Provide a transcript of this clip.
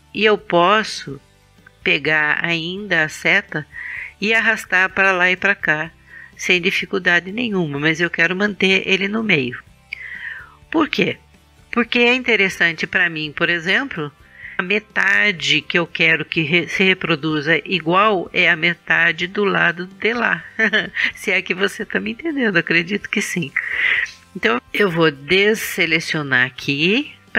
E eu posso pegar ainda a seta e arrastar para lá e para cá, sem dificuldade nenhuma, mas eu quero manter ele no meio. Por quê? Porque é interessante para mim, por exemplo, a metade que eu quero que se reproduza igual é a metade do lado de lá. Se é que você está me entendendo, acredito que sim. Então eu vou desselecionar aqui